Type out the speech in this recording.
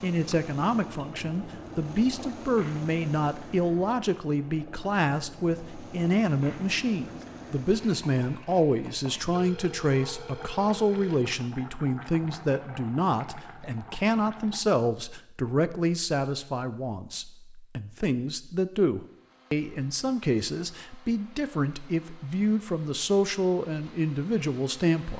In its economic function, the beast of burden may not illogically be classed with inanimate machines. The businessman always is trying to trace a causal relation between things that do not and cannot themselves directly satisfy wants, and things that do. In some cases, be different if viewed from the social and individual standpoint.